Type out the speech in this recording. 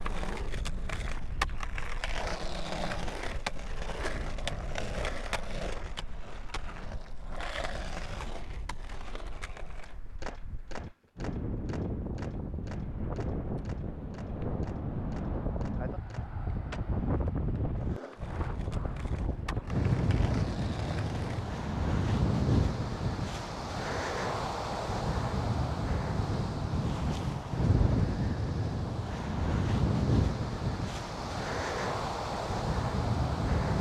(no speech)